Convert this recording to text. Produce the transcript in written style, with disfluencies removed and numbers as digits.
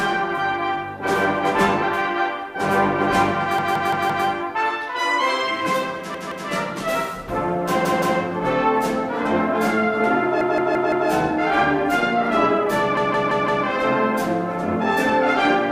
(no speech)